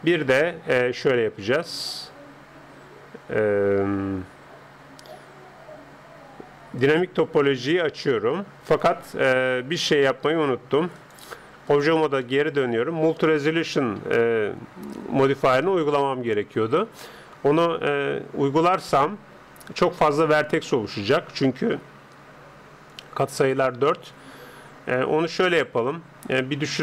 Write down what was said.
Bir de şöyle yapacağız. Dinamik topolojiyi açıyorum. Fakat bir şey yapmayı unuttum. Obje moda geri dönüyorum. Multi Resolution modifier'ını uygulamam gerekiyordu. Onu uygularsam çok fazla vertex oluşacak. Çünkü katsayılar 4. Onu şöyle yapalım. Bir düşürelim.